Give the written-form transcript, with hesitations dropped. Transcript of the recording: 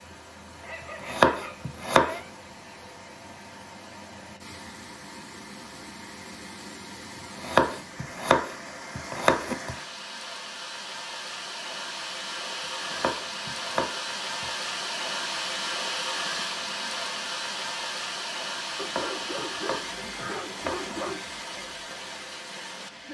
(no speech)